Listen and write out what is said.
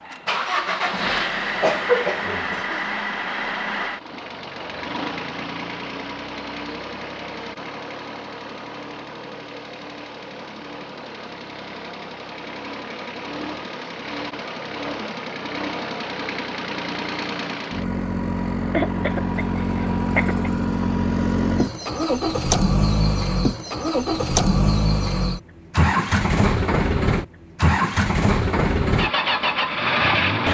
(no speech)